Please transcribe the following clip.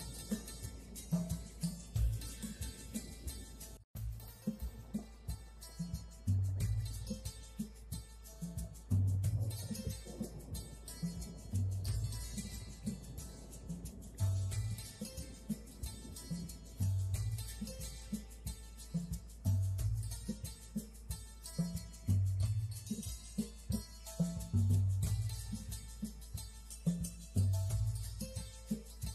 (no speech)